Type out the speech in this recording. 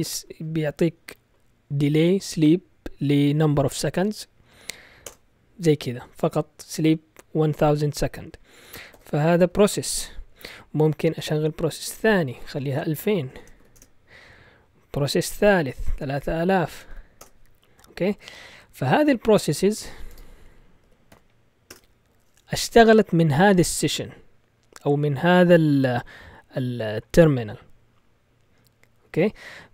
بيعطيك delay sleep ل number of seconds زي كذا، فقط sleep 1000 second. فهذا process. ممكن أشغل process ثاني خليها 2000، process ثالث 3000. اوكي، فهذه البروسيسز اشتغلت من هذا السيشن او من هذا التيرمينال. اوكي،